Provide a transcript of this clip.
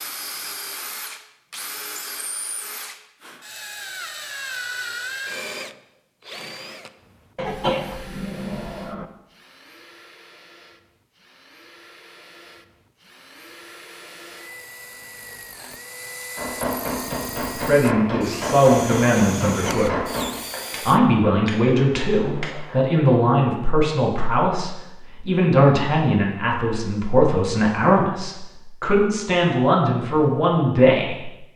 Ready to follow commandments underfoot. I'd be willing to wager, too, that in the line of personal prowess, even D'Artagnan and Athos and Porthos and Aramis couldn't stand London for one day.